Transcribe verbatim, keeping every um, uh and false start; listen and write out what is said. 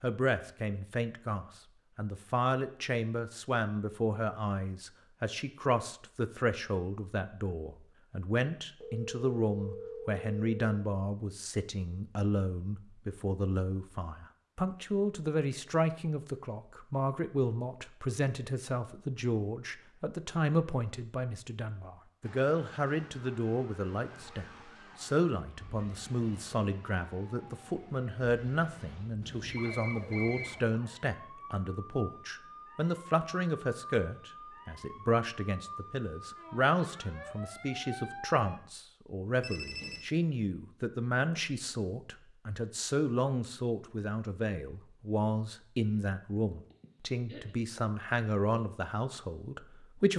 Her breath came in faint gasps, and the firelit chamber swam before her eyes as she crossed the threshold of that door and went into the room where Henry Dunbar was sitting alone before the low fire. Punctual to the very striking of the clock, Margaret Wilmot presented herself at the George at the time appointed by Mister Dunbar. The girl hurried to the door with a light step, so light upon the smooth solid gravel that the footman heard nothing until she was on the broad stone step under the porch, when the fluttering of her skirt, as it brushed against the pillars, roused him from a species of trance or reverie. She knew that the man she sought, and had so long sought without avail, was in that room, ting to be some hanger-on of the household,